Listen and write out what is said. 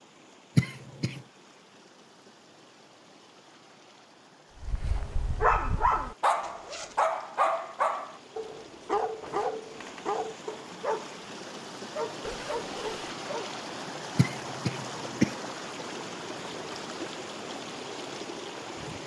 (no speech)